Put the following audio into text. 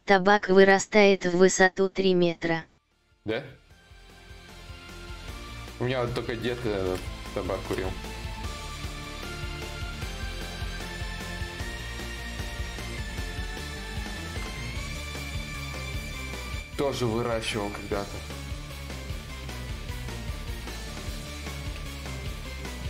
Табак вырастает в высоту 3 метра. Да? У меня вот только дед табак курил. Тоже выращивал когда-то.